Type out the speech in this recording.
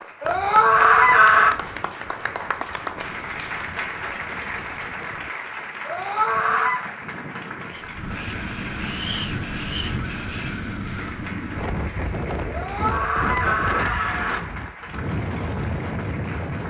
(no speech)